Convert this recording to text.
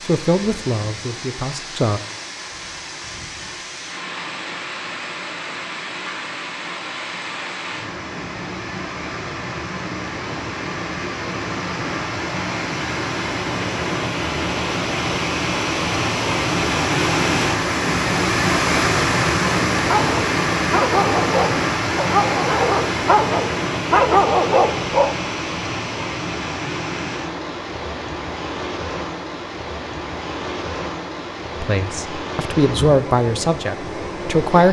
So filled with love with the Apostle John, have to be absorbed by your subject. To acquire